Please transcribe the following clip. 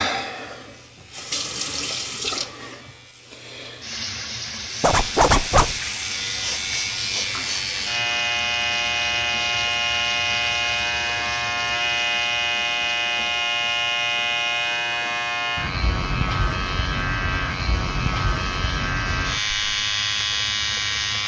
(no speech)